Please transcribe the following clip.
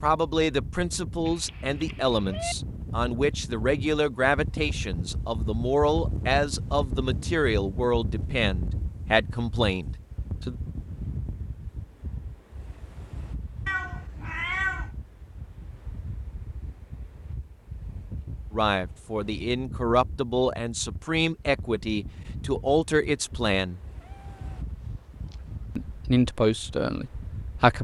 probably the principles and the elements on which the regular gravitations of the moral as of the material world depend, had complained. Arrived for the incorruptible and supreme equity to alter its plan. Interposed sternly.